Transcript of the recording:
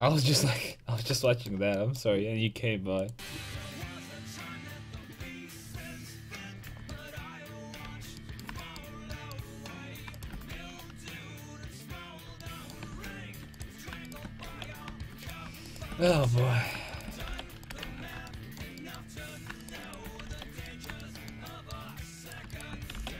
I was just watching that. I'm sorry, and you came by. Oh boy.